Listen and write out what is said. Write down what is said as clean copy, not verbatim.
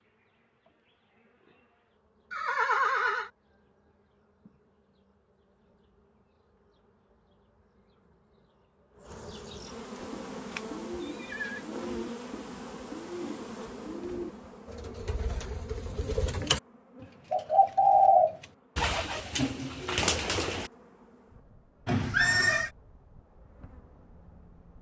(no speech)